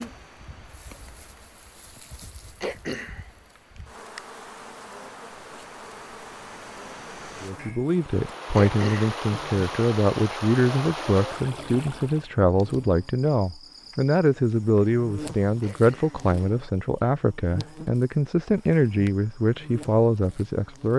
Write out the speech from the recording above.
If he believed it, pointing at Winston's character about which readers of his books and students of his travels would like to know, and that is his ability to withstand the dreadful climate of Central Africa, and the consistent energy with which he follows up his exploration.